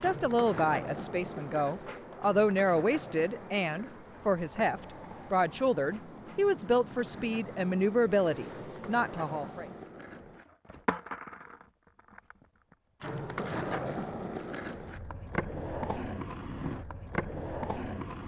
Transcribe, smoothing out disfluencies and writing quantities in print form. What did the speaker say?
Just a little guy, as spacemen go. Although narrow-waisted and, for his heft, broad-shouldered, he was built for speed and maneuverability, not to haul freight.